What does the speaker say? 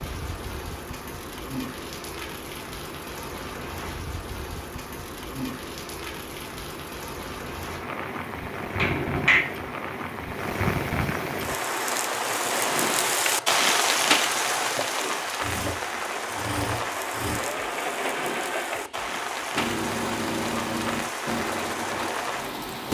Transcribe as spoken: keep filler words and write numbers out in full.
(no speech)